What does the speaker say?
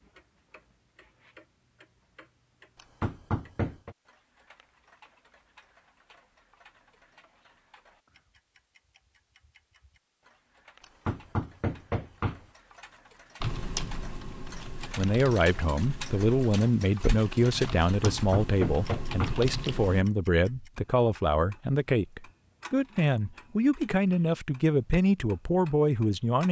When they arrived home, the little woman made Pinocchio sit down at a small table, and placed before him the bread, the cauliflower, and the cake. "Good man, will you be kind enough to give a penny to a poor boy who is yawning?"